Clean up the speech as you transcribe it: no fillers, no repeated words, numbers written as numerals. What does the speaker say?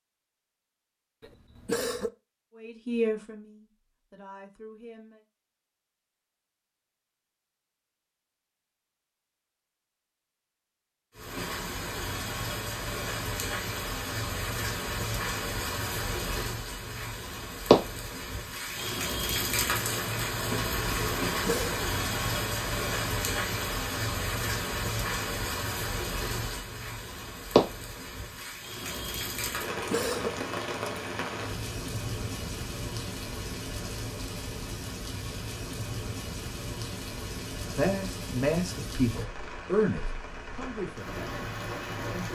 Wait here for me, that I through him may... Vast mass of people, earnest, hungry for that.